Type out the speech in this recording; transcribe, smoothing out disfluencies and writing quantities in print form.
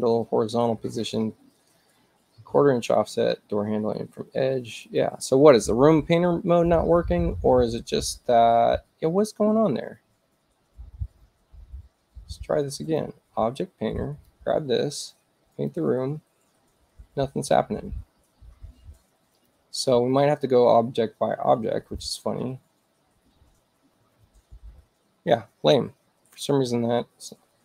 horizontal position, 1/4 inch offset, door handle in from edge. Yeah, so what is the room painter mode not working, or is it just that, what's going on there? Let's try this again. Object painter, grab this, paint the room, nothing's happening. So we might have to go object by object, which is funny. Yeah, lame. For some reason that's